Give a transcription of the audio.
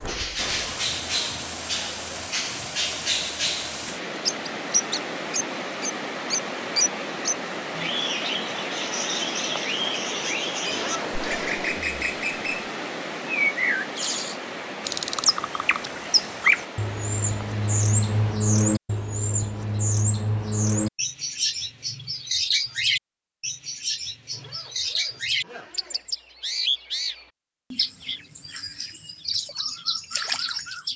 (no speech)